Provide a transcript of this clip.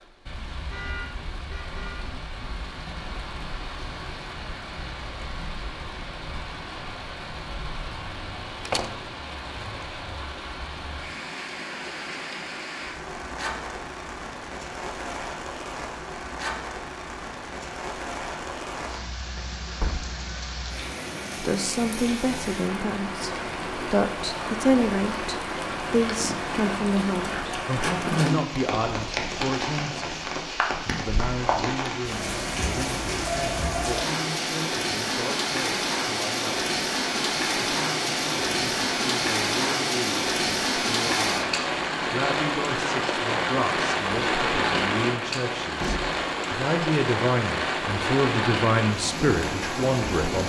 There's something better than that. But at any rate, these come from the heart. It may not be ardent for eternity. The marriage ring of gladly will I sit on grass and walk in new churches. If I be a diviner, and full of the divine spirit which wandereth on